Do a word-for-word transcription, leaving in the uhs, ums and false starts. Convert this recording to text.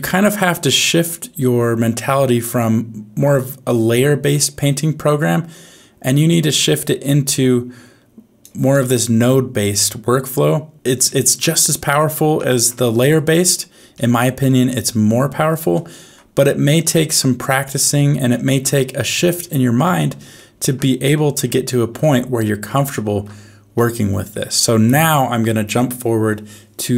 kind of have to shift your mentality from more of a layer-based painting program, and you need to shift it into more of this node-based workflow. It's, it's just as powerful as the layer-based. In my opinion, it's more powerful, but it may take some practicing and it may take a shift in your mind to be able to get to a point where you're comfortable working with this. So now I'm going to jump forward to